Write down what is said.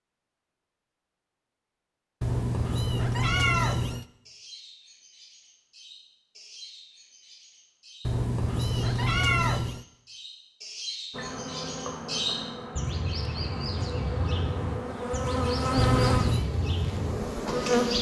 (no speech)